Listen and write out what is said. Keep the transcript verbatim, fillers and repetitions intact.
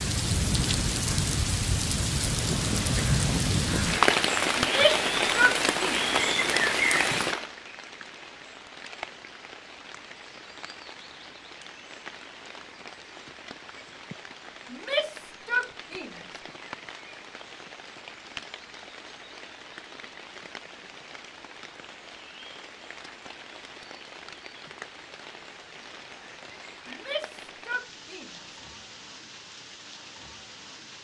(no speech)